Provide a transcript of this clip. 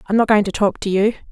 I'm not going to talk to you.